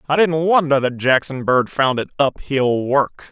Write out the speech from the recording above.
I didn't wonder that Jackson Bird found it uphill work.